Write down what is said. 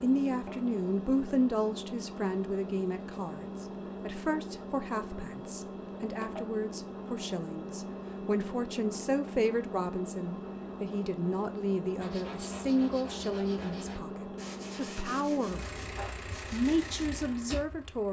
In the afternoon Booth indulged his friend with a game at cards, at first for halfpence, and afterwards for shillings, when fortune so favoured Robinson that he did not leave the other a single shilling in his pocket. The power! Nature's observatory!